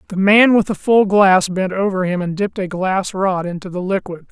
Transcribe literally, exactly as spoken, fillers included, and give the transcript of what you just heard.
The man with the full glass bent over him and dipped a glass rod into the liquid.